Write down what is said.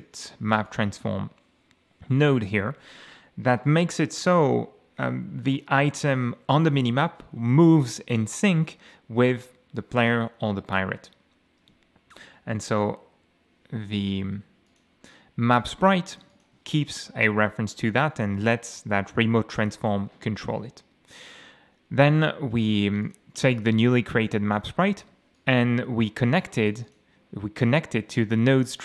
map transform node here that makes it so the item on the minimap moves in sync with the player or the pirate. And so the map sprite keeps a reference to that and lets that remote transform control it. Then we take the newly created map sprite and we connect it to the node's